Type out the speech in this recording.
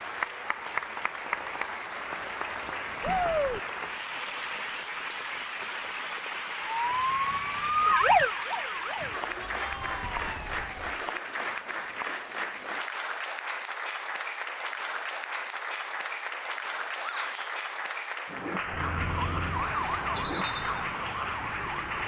(no speech)